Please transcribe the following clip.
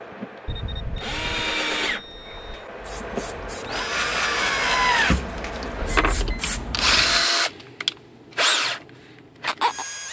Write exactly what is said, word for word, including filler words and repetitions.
(no speech)